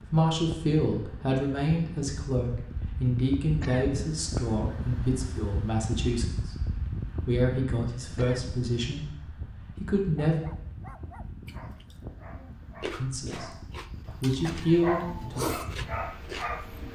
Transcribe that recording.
Marshall Field had remained as clerk in Deacon Davis's store in Pittsfield, Massachusetts, where he got his first position. He could never which appealed to